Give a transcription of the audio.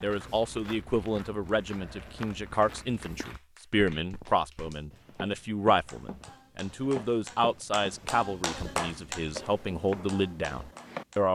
There is also the equivalent of a regiment of King Jakark's infantry, spearmen, crossbowmen, and a few riflemen, and 2 of those outsized cavalry companies of his helping hold the lid down. There are